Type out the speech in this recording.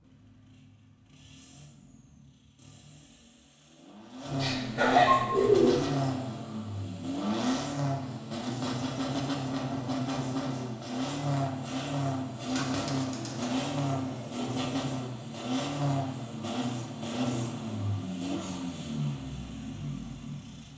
(no speech)